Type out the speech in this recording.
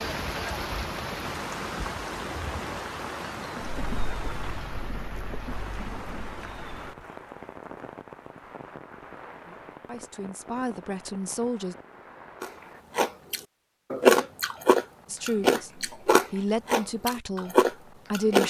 To inspire the Breton soldiers' troops, he led them to battle, and in a